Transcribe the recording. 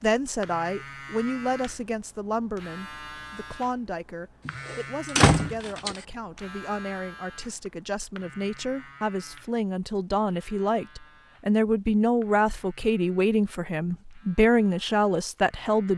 Then, said I, when you led us against the lumberman, the Klondiker, it wasn't altogether on account of the unerring artistic adjustment of nature. Have his fling until dawn if he liked, and there would be no wrathful Katy waiting for him, bearing the chalice that held the